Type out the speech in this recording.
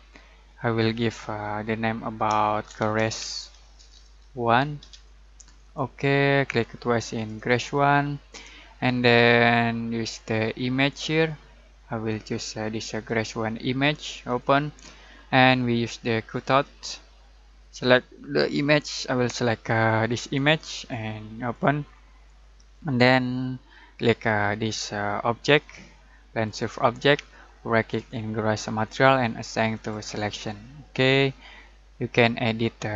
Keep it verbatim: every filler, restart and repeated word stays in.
I will give uh, the name about Crash one. Okay, click twice in Crash one, and then use the image here. I will choose uh, this uh, Crash one image, open, and we use the cutout. Select the image. I will select uh, this image and open, and then click uh, this uh, object, then surf object, right click in Garage Material and assign to selection. Okay, you can edit uh,